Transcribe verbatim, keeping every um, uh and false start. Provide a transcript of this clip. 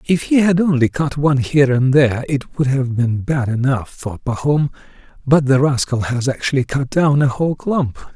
If he had only cut one here and there, it would have been bad enough, thought Pahom, but the rascal has actually cut down a whole clump.